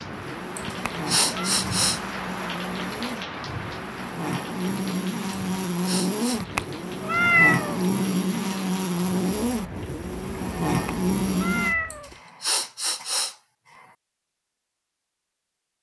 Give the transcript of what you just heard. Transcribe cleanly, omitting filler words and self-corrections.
(no speech)